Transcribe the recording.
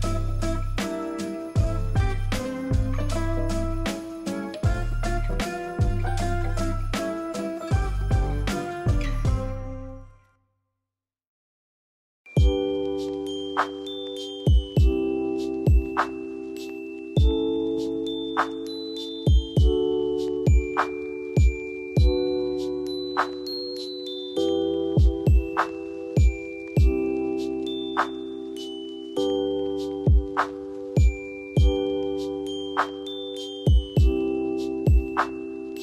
(no speech)